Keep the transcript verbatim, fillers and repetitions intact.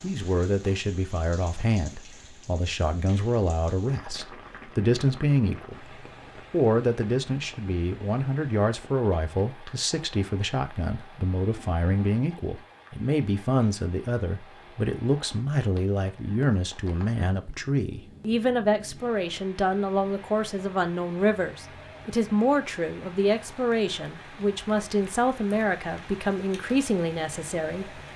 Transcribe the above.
These were that they should be fired offhand, while the shotguns were allowed a rest, the distance being equal, or that the distance should be one hundred yards for a rifle to sixty for the shotgun, the mode of firing being equal. "It may be fun," said the other, "but it looks mightily like Uranus to a man up a tree." Even of exploration done along the courses of unknown rivers, it is more true of the exploration which must in South America become increasingly necessary